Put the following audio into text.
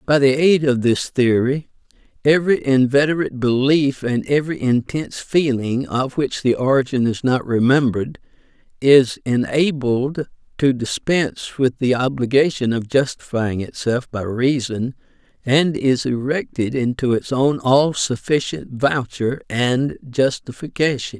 By the aid of this theory, every inveterate belief and every intense feeling of which the origin is not remembered is enabled to dispense with the obligation of justifying itself by reason, and is erected into its own all-sufficient voucher and justification.